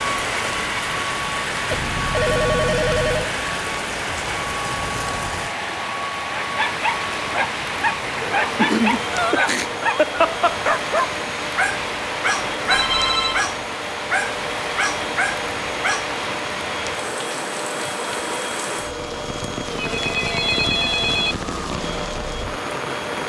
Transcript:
(no speech)